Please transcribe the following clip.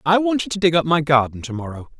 I want you to dig up my garden tomorrow.